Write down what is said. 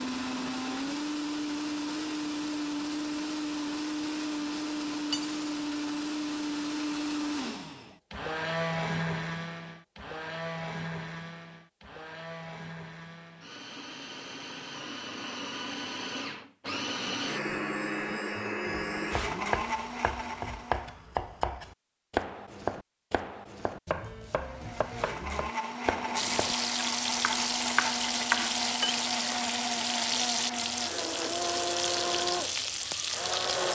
(no speech)